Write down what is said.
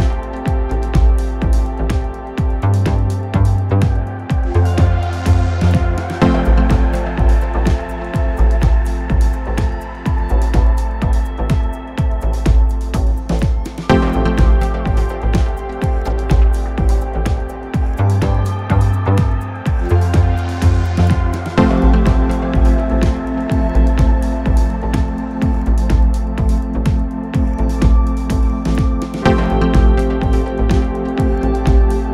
(no speech)